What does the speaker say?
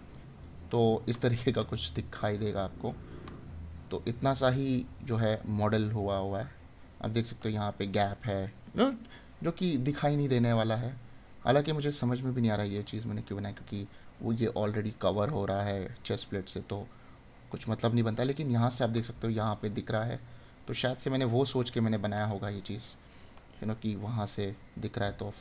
तो इस तरीके का कुछ दिखाई देगा आपको। तो इतना सा ही जो है मॉडल हुआ है। आप देख सकते हो यहाँ पे गैप है जो कि दिखाई नहीं देने वाला है। हालांकि मुझे समझ में भी नहीं आ रहा ये चीज़ मैंने क्यों बनाई, क्योंकि वो ये ऑलरेडी कवर हो रहा है चेस्ट प्लेट से, तो कुछ मतलब नहीं बनता। लेकिन यहाँ से आप देख सकते हो यहाँ पे दिख रहा है, तो शायद से मैंने वो सोच के मैंने बनाया होगा ये चीज़, कि वहाँ से दिख रहा है तो